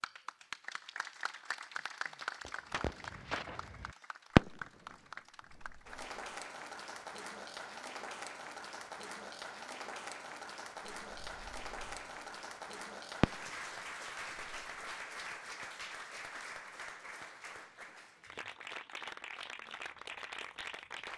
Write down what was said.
(no speech)